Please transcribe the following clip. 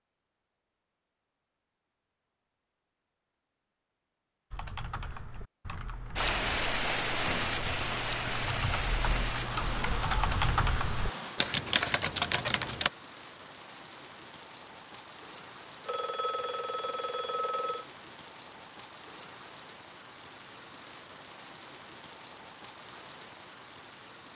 (no speech)